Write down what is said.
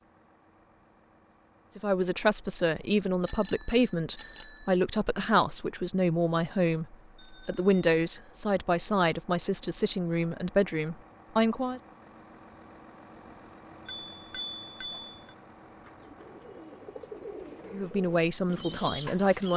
As if I was a trespasser, even on the public pavement, I looked up at the house which was no more my home. At the windows, side by side, of my sister's sitting-room and bedroom, I inquired. "You have been away some little time, and I can